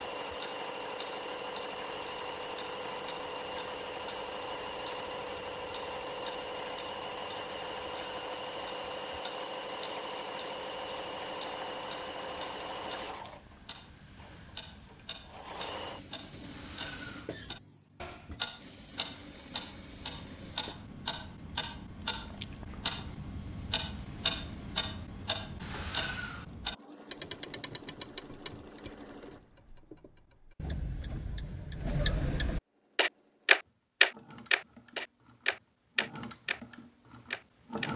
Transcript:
(no speech)